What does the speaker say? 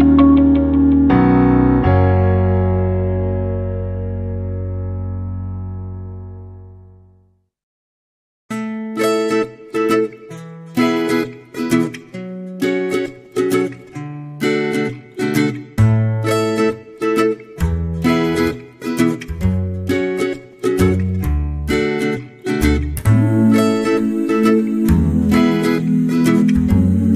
(no speech)